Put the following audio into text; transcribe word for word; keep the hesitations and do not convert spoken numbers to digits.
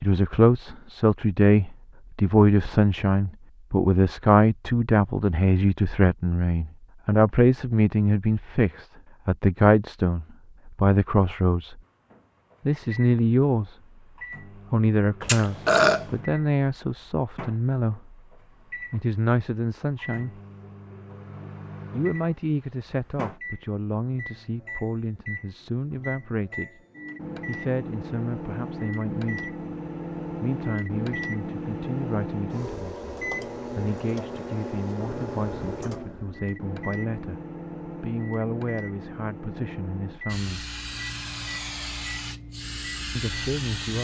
It was a close, sultry day, devoid of sunshine, but with a sky too dappled and hazy to threaten rain, and our place of meeting had been fixed at the guide stone by the crossroads. This is nearly yours, only there are clouds, but then they are so soft and mellow. It is nicer than sunshine. You were mighty eager to set off, but your longing to see poor Linton has soon evaporated. He said in summer perhaps they might meet. Meantime he wished him to continue writing at intervals, and engaged to give him what advice and comfort he was able by letter, being well aware of his hard position in his family. And as firm as you